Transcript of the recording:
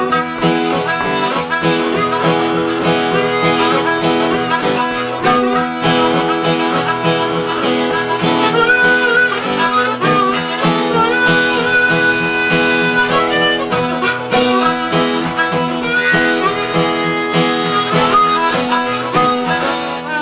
(no speech)